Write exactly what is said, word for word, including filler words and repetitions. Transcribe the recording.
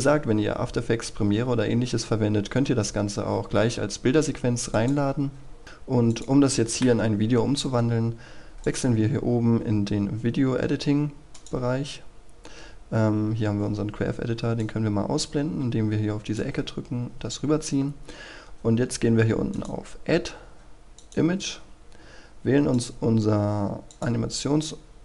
gesagt, wenn ihr After Effects, Premiere oder ähnliches verwendet, könnt ihr das Ganze auch gleich als Bildersequenz reinladen. Und um das jetzt hier in ein Video umzuwandeln, wechseln wir hier oben in den Video Editing Bereich. Ähm, hier haben wir unseren Q F Editor, den können wir mal ausblenden, indem wir hier auf diese Ecke drücken, das rüberziehen. Und jetzt gehen wir hier unten auf Add Image, wählen uns unser Animations